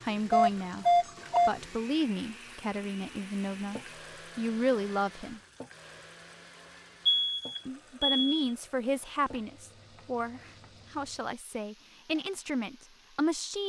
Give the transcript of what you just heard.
I am going now. But believe me, Katerina Ivanovna, you really love him. But a means for his happiness, or, how shall I say, an instrument, a machine